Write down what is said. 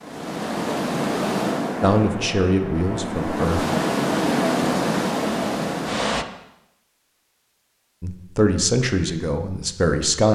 Sound of chariot wheels from earth. "30 centuries ago, in this very sky,